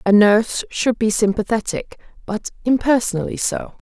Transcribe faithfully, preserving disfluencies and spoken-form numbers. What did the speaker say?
A nurse should be sympathetic, but impersonally so.